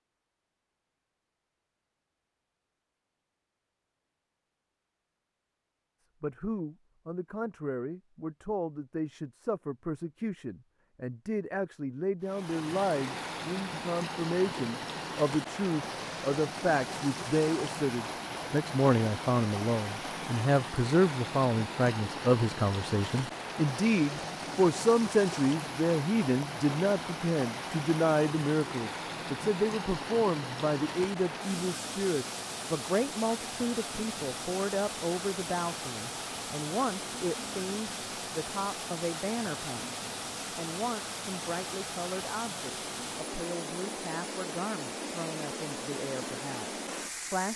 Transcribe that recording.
But who, on the contrary, were told that they should suffer persecution, and did actually lay down their lives in confirmation of the truth of the facts which they asserted. Next morning I found him alone, and have preserved the following fragments of his conversation. Indeed, for some centuries the heathens did not pretend to deny the miracles, but said they were performed by the aid of evil spirits. A great multitude of people poured up over the balcony, and once it seemed the top of a banner pane, and once some brightly colored object, a pale blue cap or garment thrown up into the air perhaps, flashed